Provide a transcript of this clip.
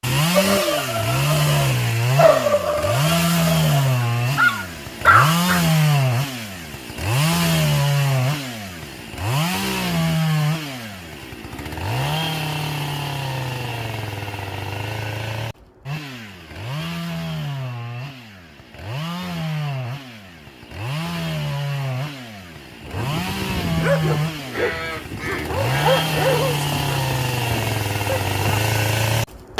(no speech)